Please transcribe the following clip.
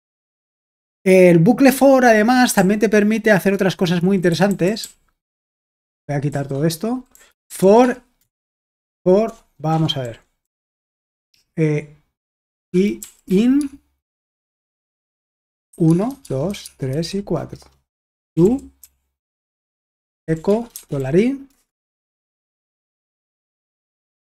El bucle for, además, también te permite hacer otras cosas muy interesantes. Voy a quitar todo esto. For, vamos a ver. Y in 1, 2, 3 y 4. Do, echo, $i.